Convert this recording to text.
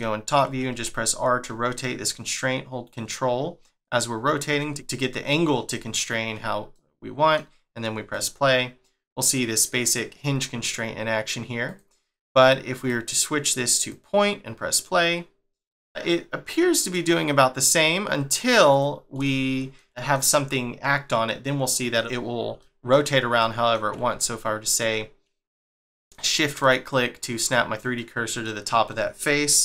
Go in top view and just press R to rotate this constraint, hold Control as we're rotating to get the angle to constrain how we want, and then we press play. We'll see this basic hinge constraint in action here. But if we were to switch this to point and press play, it appears to be doing about the same until we have something act on it. Then we'll see that it will rotate around however it wants. So if I were to say shift right click to snap my 3D cursor to the top of that face,